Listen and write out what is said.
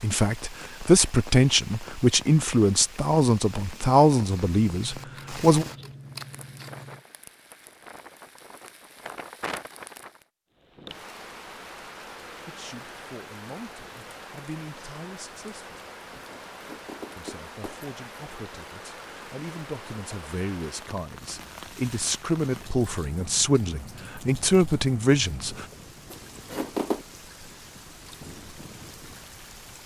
In fact, this pretension, which influenced thousands upon thousands of believers, was for a long time had been entirely successful. Himself by forging opera tickets and even documents of various kinds, indiscriminate pilfering and swindling, interpreting visions,